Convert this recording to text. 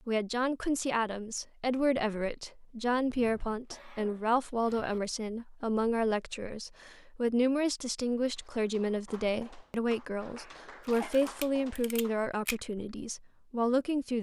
We had John Quincy Adams, Edward Everett, John Pierpont, and Ralph Waldo Emerson among our lecturers, with numerous distinguished clergymen of the day, and white girls, who are faithfully improving their opportunities, while looking through